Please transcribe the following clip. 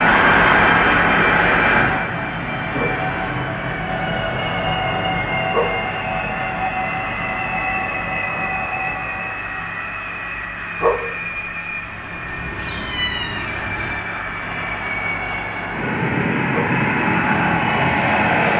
(no speech)